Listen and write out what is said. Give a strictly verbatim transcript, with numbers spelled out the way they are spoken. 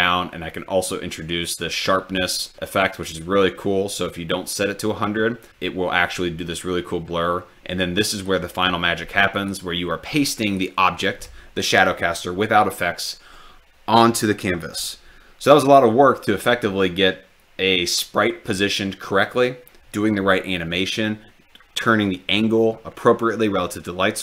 down, and I can also introduce the sharpness effect, which is really cool. So if you don't set it to one hundred, it will actually do this really cool blur. And then this is where the final magic happens, where you are pasting the object, the Shadowcaster, without effects onto the canvas. So that was a lot of work to effectively get a sprite positioned correctly, doing the right animation, turning the angle appropriately relative to light